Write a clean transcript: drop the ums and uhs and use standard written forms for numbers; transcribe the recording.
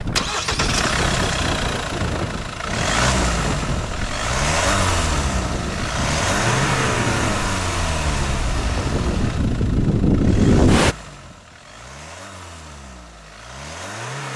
(no speech)